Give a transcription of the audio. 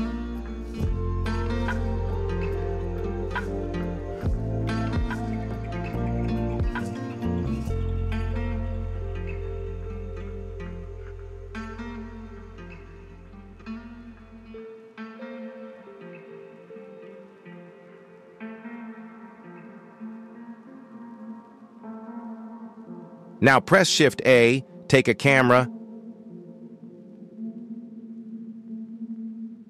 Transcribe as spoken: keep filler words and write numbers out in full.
Now press Shift A, take a camera,